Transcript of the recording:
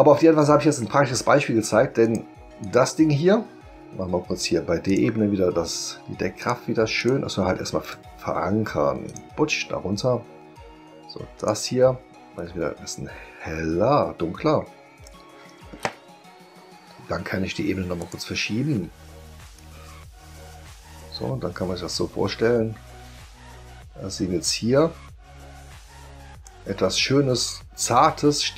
Aber auf die Weise habe ich jetzt ein praktisches Beispiel gezeigt, denn das Ding hier, machen wir kurz hier bei D-Ebene wieder die Deckkraft wieder schön, also halt erstmal verankern. Butsch, darunter. So, das hier, ist wieder ein bisschen heller, dunkler. Dann kann ich die Ebene nochmal kurz verschieben. So, und dann kann man sich das so vorstellen. Da sehen wir jetzt hier etwas Schönes, Zartes,